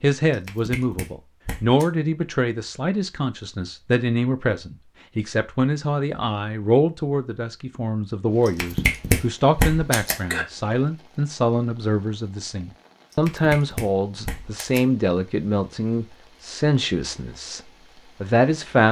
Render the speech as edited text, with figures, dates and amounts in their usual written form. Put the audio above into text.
His head was immovable, nor did he betray the slightest consciousness that any were present, except when his haughty eye rolled toward the dusky forms of the warriors who stalked in the background, silent and sullen observers of the scene. Sometimes holds the same delicate melting sensuousness that is found